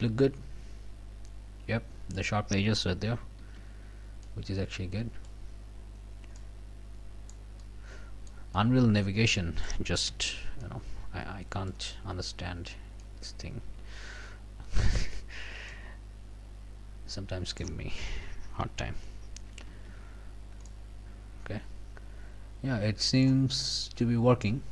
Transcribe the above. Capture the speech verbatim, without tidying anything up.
look good. Yep, the short pages are there, which is actually good. Unreal Navigation, just you know, I, I can't understand this thing. Sometimes give me hard time. Okay, yeah, it seems to be working.